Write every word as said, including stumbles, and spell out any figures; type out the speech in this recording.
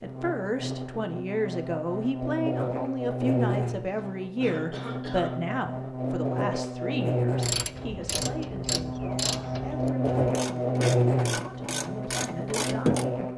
At first, twenty years ago, he played only a few nights of every year, but now, for the last three years, he has played until every night. The planet is dying.